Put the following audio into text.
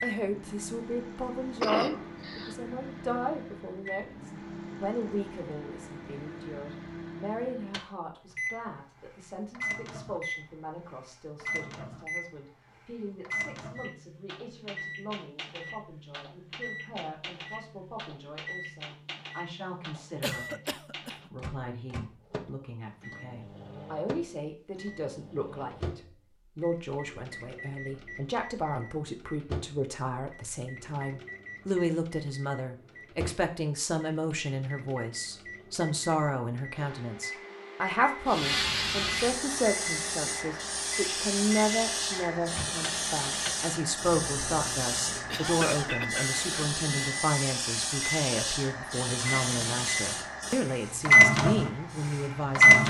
I hope this will be a Bob and John, because I might die before the next. When a week of all this had been endured, Mary in her heart was glad that the sentence of expulsion from Manor Cross still stood against her husband, feeling that 6 months of reiterated longing for Popenjoy would kill her and possible Popenjoy also. I shall consider of it, replied he, looking at Fouquet. I only say that he doesn't look like it. Lord George went away early, and Jack de Baron thought it prudent to retire at the same time. Louis looked at his mother, expecting some emotion in her voice, some sorrow in her countenance. I have promised, under certain circumstances, which can never come back. As he spoke or thought thus, the door opened, and the superintendent of finances, Fouquet, appeared before his nominal master. Clearly, it seems to me, when you advise me